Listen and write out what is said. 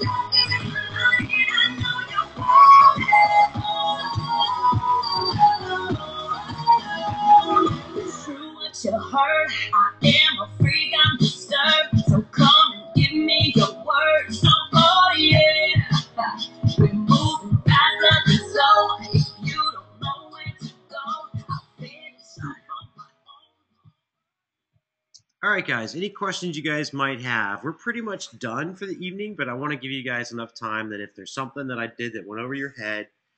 Your hurt, I am a freak, I'm disturbed. So come and give me your words. Oh yeah, we're moving faster than slow. If you don't know where to go, I'll finish on my own. Alright guys, any questions you guys might have? We're pretty much done for the evening, but I want to give you guys enough time that if there's something that I did that went over your head,